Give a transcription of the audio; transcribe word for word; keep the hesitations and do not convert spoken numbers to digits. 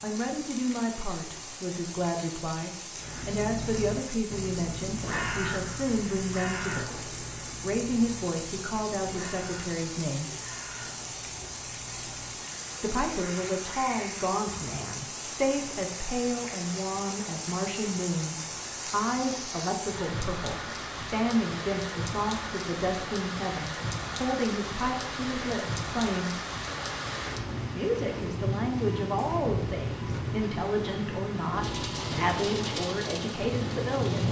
"I'm ready to do my part," was his glad reply. "And as for the other people you mentioned, we shall soon bring them to the—" Raising his voice, he called out his secretary's name. The piper was a tall, gaunt man, face as pale and wan as Martian noon, eyes electrical purple, standing against the soft of the dusking heaven, holding his pipe to his lips, playing. "Music is the language of all things, intelligent or not, savage or educated civilian.